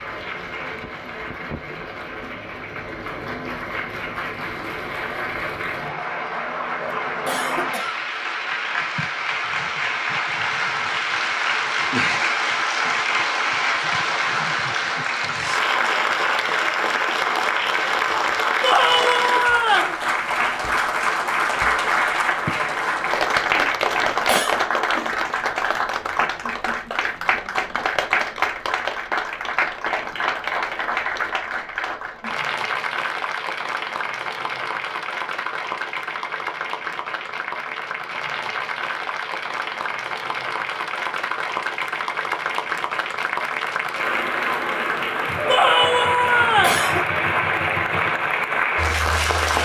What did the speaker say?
(no speech)